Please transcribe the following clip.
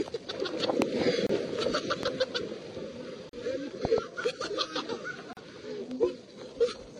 (no speech)